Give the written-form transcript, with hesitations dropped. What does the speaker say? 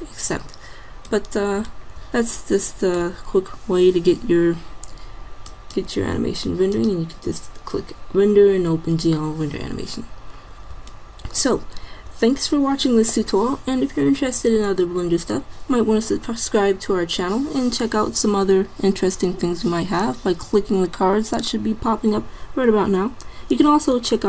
accept. But that's just a quick way to get your animation rendering, and you can just click render and open GL render animation. So thanks for watching this tutorial, and if you're interested in other Blender stuff, you might want to subscribe to our channel and check out some other interesting things we might have by clicking the cards that should be popping up right about now. You can also check out